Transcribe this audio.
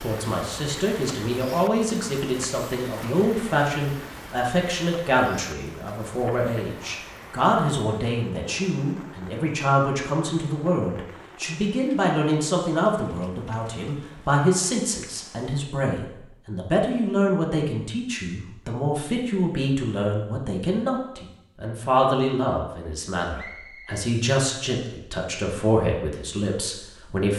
towards my sister, his demeanour always exhibited something of the old-fashioned, affectionate gallantry of a former age. God has ordained that you, and every child which comes into the world, should begin by learning something of the world about him by his senses and his brain. And the better you learn what they can teach you, the more fit you will be to learn what they cannot teach. And fatherly love in his manner, as he just gently touched her forehead with his lips, when he